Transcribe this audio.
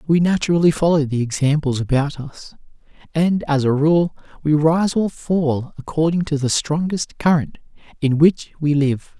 We naturally follow the examples about us, and as a rule, we rise or fall according to the strongest current in which we live.